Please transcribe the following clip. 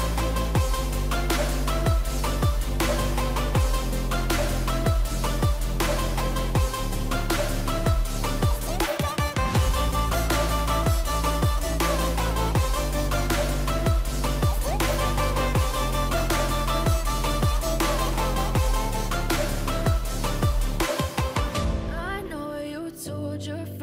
(no speech)